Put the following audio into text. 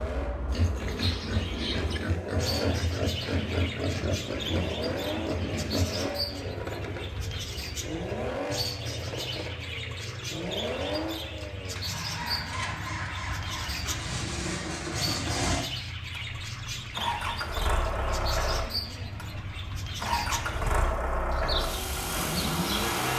(no speech)